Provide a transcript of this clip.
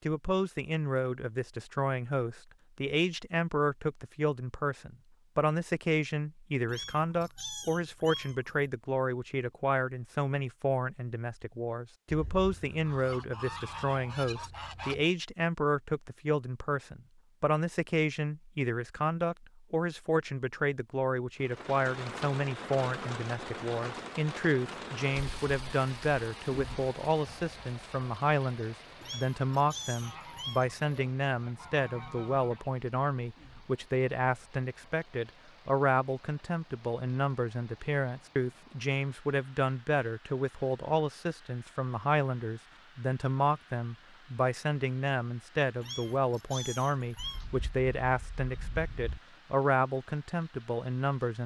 To oppose the inroad of this destroying host, the aged emperor took the field in person. But on this occasion, either his conduct or his fortune betrayed the glory which he had acquired in so many foreign and domestic wars. To oppose the inroad of this destroying host, the aged emperor took the field in person. But on this occasion, either his conduct or his fortune betrayed the glory which he had acquired in so many foreign and domestic wars. In truth, James would have done better to withhold all assistance from the Highlanders than to mock them by sending them instead of the well-appointed army which they had asked and expected, a rabble contemptible in numbers and appearance. In truth, James would have done better to withhold all assistance from the Highlanders than to mock them by sending them instead of the well-appointed army which they had asked and expected, a rabble contemptible in numbers and